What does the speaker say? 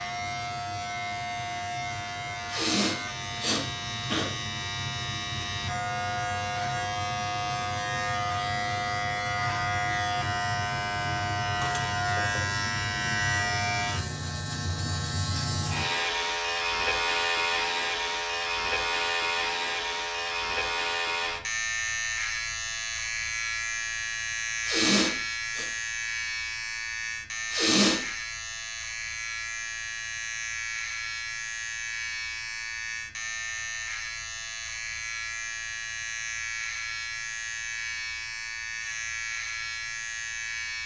(no speech)